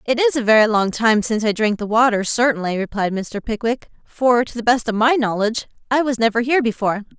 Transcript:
"It is a very long time since I drank the water, certainly," replied Mr. Pickwick, "for, to the best of my knowledge, I was never here before."